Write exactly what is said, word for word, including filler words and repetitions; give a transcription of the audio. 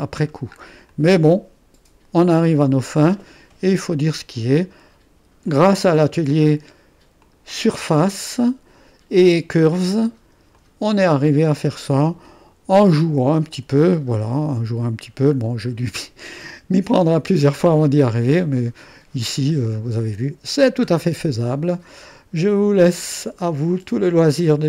après coup. Mais bon, on arrive à nos fins et il faut dire ce qui est. Grâce à l'atelier surface et curves, on est arrivé à faire ça en jouant un petit peu, voilà, en jouant un petit peu. Bon, j'ai dû m'y prendre plusieurs fois avant d'y arriver, mais ici, euh, vous avez vu, c'est tout à fait faisable. Je vous laisse à vous tout le loisir de